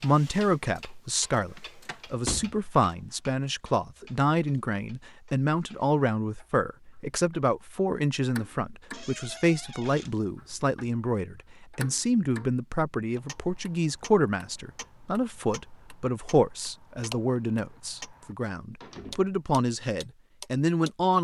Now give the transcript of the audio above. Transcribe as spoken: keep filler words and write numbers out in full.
Montero cap was scarlet, of a superfine Spanish cloth, dyed in grain, and mounted all round with fur, except about four inches in the front, which was faced with light blue, slightly embroidered, and seemed to have been the property of a Portuguese quartermaster, not of foot, but of horse, as the word denotes, the ground, put it upon his head, and then went on